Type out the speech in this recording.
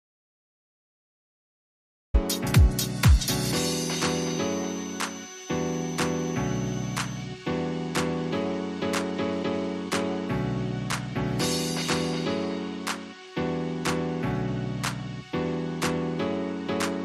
(no speech)